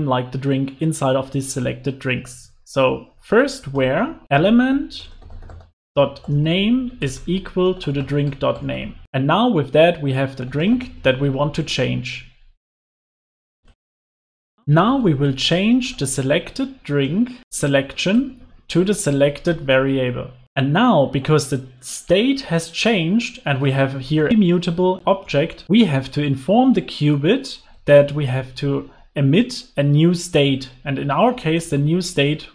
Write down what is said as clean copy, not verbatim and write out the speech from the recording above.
like the drink inside of these selected drinks. So first where element.name is equal to the drink.name. And now with that we have the drink that we want to change. Now we will change the selected drink selection to the selected variable. And now, because the state has changed and we have here a immutable object, we have to inform the qubit that we have to emit a new state. And in our case, the new state